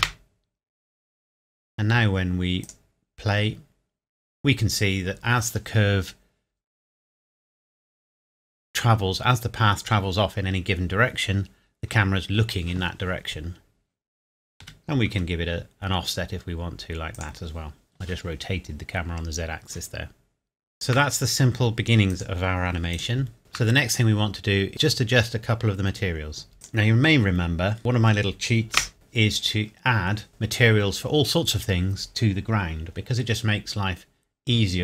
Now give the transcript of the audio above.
And now when we play, we can see that as the curve travels, as the path travels off in any given direction, the camera's looking in that direction. And we can give it an offset if we want to, like that as well. I just rotated the camera on the Z-axis there. So that's the simple beginnings of our animation. So the next thing we want to do is just adjust a couple of the materials. Now you may remember one of my little cheats is to add materials for all sorts of things to the ground, because it just makes life easier